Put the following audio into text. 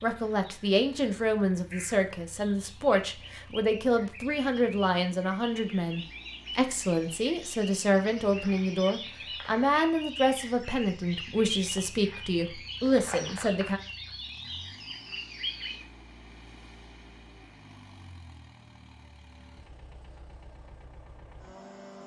Recollect the ancient Romans of the circus and the sport where they killed 300 lions and 100 men. Excellency, said the servant, opening the door, a man in the dress of a penitent wishes to speak to you. Listen, said the captain.